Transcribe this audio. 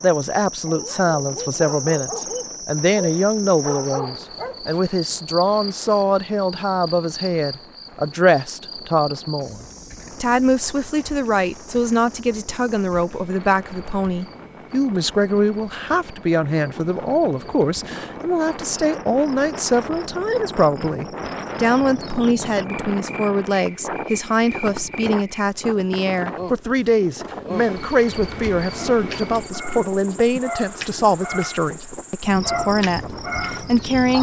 There was absolute silence for several minutes, and then a young noble arose, and with his drawn sword held high above his head, addressed Todus More. Tad moved swiftly to the right so as not to get a tug on the rope over the back of the pony. You, Miss Greggory, will have to be on hand for them all, of course, and will have to stay all night several times, probably. Down went the pony's head between his forward legs, his hind hoofs beating a tattoo in the air. For 3 days, men crazed with fear have surged about this portal in vain attempts to solve its mystery. The Count's coronet, and carrying